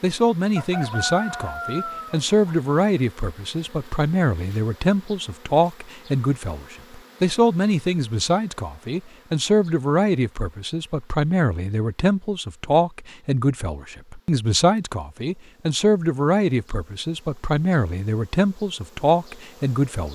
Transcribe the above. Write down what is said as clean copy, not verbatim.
They sold many things besides coffee, and served a variety of purposes, but primarily they were temples of talk and good fellowship. They sold many things besides coffee, and served a variety of purposes, but primarily they were temples of talk and good fellowship. Things besides coffee, and served a variety of purposes, but primarily they were temples of talk and good fellowship.